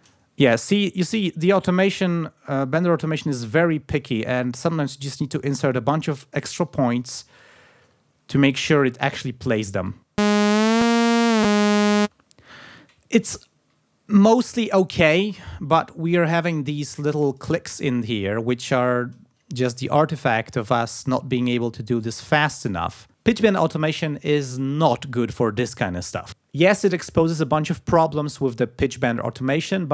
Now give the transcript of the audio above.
Yeah, you see, the automation, Blender automation is very picky, and sometimes you just need to insert a bunch of extra points to make sure it actually plays them. It's mostly okay, but we are having these little clicks in here, which are just the artifact of us not being able to do this fast enough. Pitch bend automation is not good for this kind of stuff. Yes, it exposes a bunch of problems with the pitch bend automation,